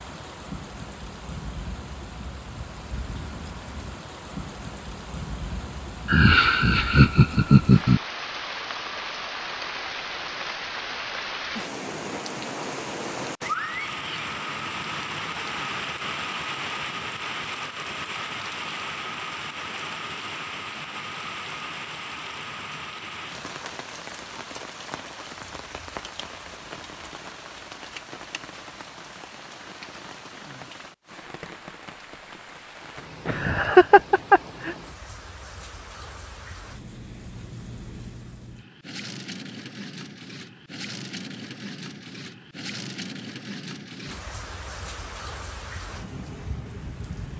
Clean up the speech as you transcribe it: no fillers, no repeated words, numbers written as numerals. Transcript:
(no speech)